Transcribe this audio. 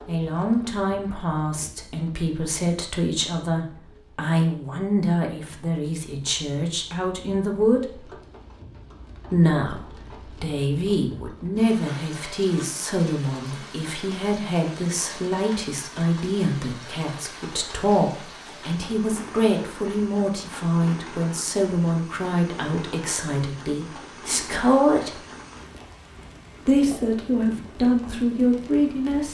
A long time passed, and people said to each other, "I wonder if there is a church out in the wood." Now, Davy would never have teased Solomon if he had had the slightest idea that cats could talk, and he was dreadfully mortified when Solomon cried out excitedly, "Scold! This that you have done through your greediness